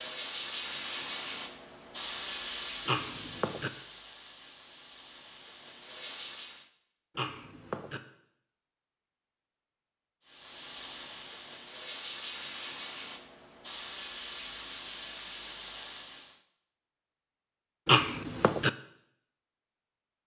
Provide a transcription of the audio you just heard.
(no speech)